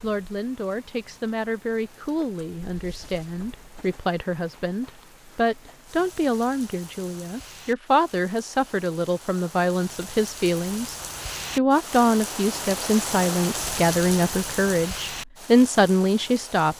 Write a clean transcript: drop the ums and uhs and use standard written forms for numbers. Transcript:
"Lord Lindore takes the matter very coolly, understand," replied her husband. "But don't be alarmed, dear Julia. Your father has suffered a little from the violence of his feelings." She walked on a few steps in silence, gathering up her courage. Then suddenly she stopped,